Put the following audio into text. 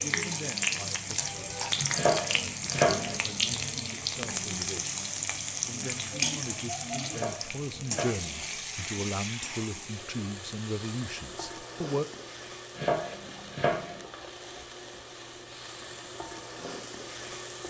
Invention on a distant and toilsome journey into a land full of intrigues and revolutions. The work